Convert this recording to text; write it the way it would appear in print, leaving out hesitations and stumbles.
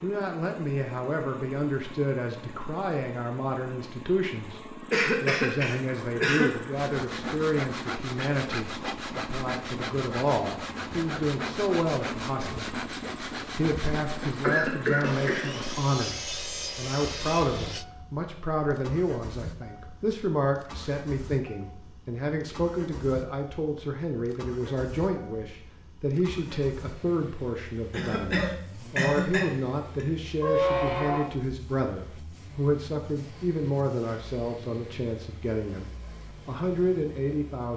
Do not let me, however, be understood as decrying our modern institutions, representing as they do the gathered experience of humanity applied for the good of all. He was doing so well at the hospital. He had passed his last examination with honors, and I was proud of him, much prouder than he was, I think. This remark set me thinking, and having spoken to Good, I told Sir Henry that it was our joint wish that he should take a third portion of the diamond, or if he would not, that his share should be handed to his brother, who had suffered even more than ourselves on the chance of getting them. $180,000